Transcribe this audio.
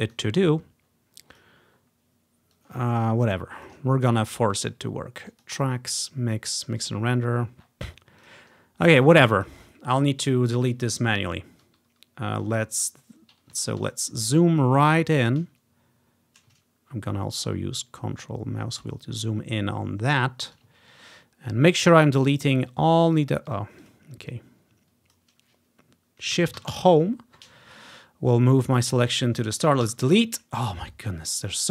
it to do. Whatever. We're gonna force it to work. Tracks, mix and render. Okay, whatever. I'll need to delete this manually. Let's zoom right in. I'm gonna also use Control mouse wheel to zoom in on that. And make sure I'm deleting all okay. Shift Home will move my selection to the start. Let's delete. Oh my goodness, there's